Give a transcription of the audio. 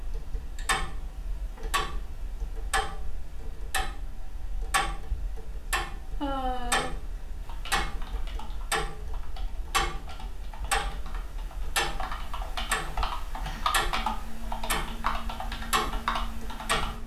(no speech)